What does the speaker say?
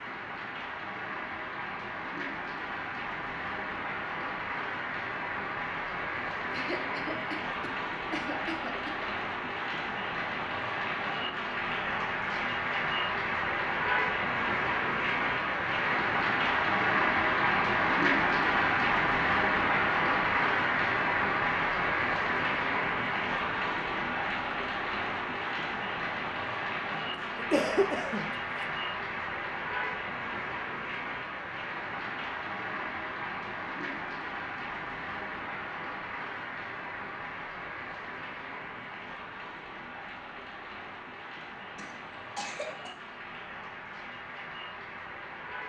(no speech)